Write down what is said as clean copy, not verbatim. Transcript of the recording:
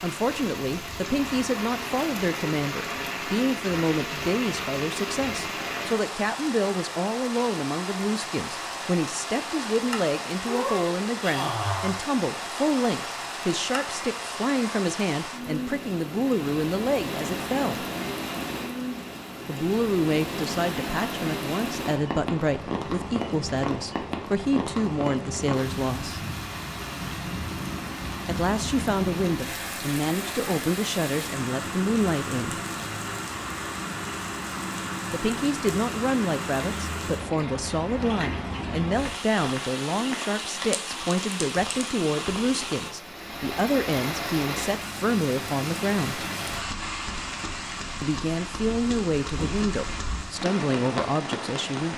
Unfortunately, the Pinkies had not followed their commander, being for the moment dazed by their success, so that Captain Bill was all alone among the Blueskins when he stepped his wooden leg into a hole in the ground and tumbled full length, his sharp stick flying from his hand and pricking the Boolooroo in the leg as it fell. The Boolooroo may decide to patch him at once, added Button-Bright, with equal sadness, for he too mourned the sailor's loss. At last she found a window and managed to open the shutters and let the moonlight in. The Pinkies did not run like rabbits, but formed a solid line and knelt down with their long, sharp sticks pointed directly toward the Blueskins, the other ends being set firmly upon the ground. She began feeling her way to the window, stumbling over objects as she went.